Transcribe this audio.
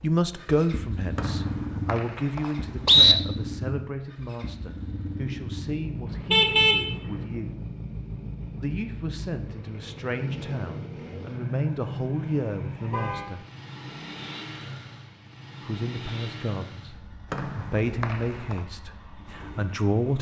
You must go from hence. I will give you into the care of a celebrated master, who shall see what he can do with you." The youth was sent into a strange town, and remained a whole year with the master, who was in the palace gardens, and bade him make haste and draw what